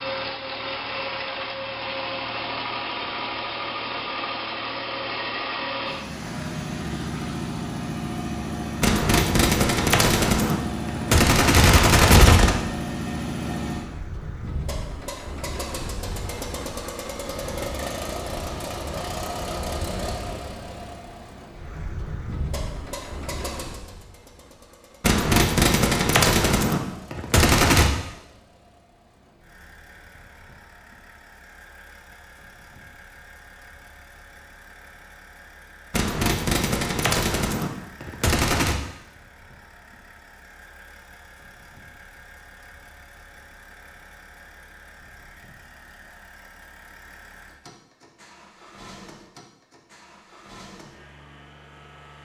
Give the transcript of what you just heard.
(no speech)